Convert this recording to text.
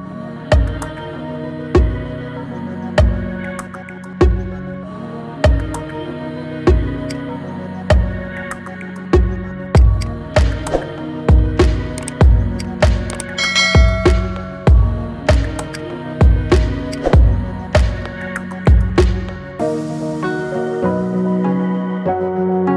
(no speech)